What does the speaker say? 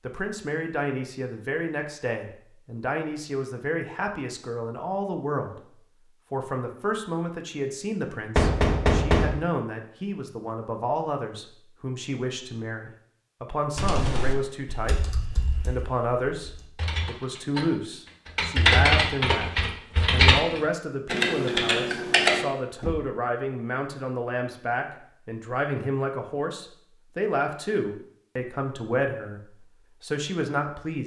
The prince married Dionysia the very next day, and Dionysia was the very happiest girl in all the world, for from the first moment that she had seen the prince, she had known that he was the one above all others whom she wished to marry. Upon some, the ring was too tight, and upon others, it was too loose. She laughed and laughed, and when all the rest of the people in the palace saw the toad arriving mounted on the lamb's back and driving him like a horse, they laughed too. They had come to wed her, so she was not pleased